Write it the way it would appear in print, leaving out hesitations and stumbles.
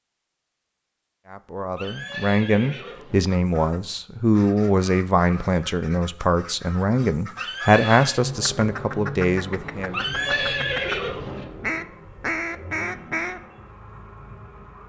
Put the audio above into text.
Cap or other, Rangan, his name was, who was a vine planter in those parts, and Rangan had asked us to spend a couple of days with him.